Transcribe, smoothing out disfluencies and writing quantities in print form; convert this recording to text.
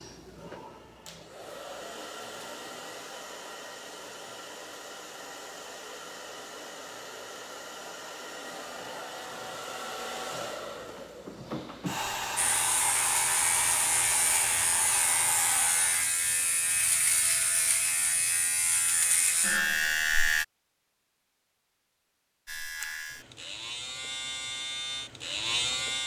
(no speech)